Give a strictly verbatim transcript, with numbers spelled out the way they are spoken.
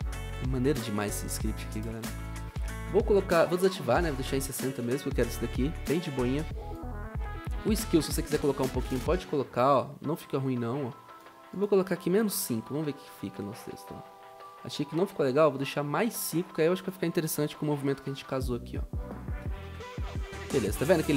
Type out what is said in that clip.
Maneiro demais esse script aqui, galera. Vou colocar, vou desativar, né? Vou deixar em sessenta mesmo, que eu quero esse daqui, bem de boinha. O skill, se você quiser colocar um pouquinho, pode colocar, ó. Não fica ruim não, ó. Eu vou colocar aqui menos cinco, vamos ver o que fica no nosso texto, ó. Achei que não ficou legal, vou deixar mais cinco, que aí eu acho que vai ficar interessante com o movimento que a gente casou aqui, ó. Beleza, tá vendo que ele